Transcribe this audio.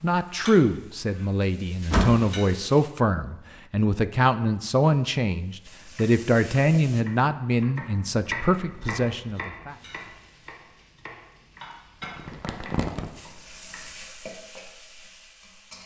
"Not true," said Milady, in a tone of voice so firm, and with a countenance so unchanged, that if D'Artagnan had not been in such perfect possession of the fact—